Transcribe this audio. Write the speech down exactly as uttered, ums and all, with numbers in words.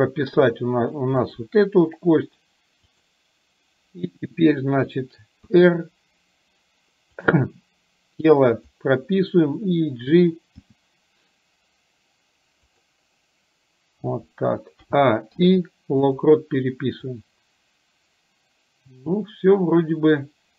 прописать у нас, у нас вот эту вот кость. И теперь, значит, R, тело прописываем, и G, вот так, А, и локрот переписываем. Ну, все вроде бы